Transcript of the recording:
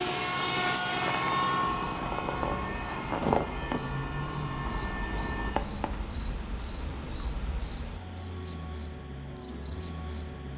(no speech)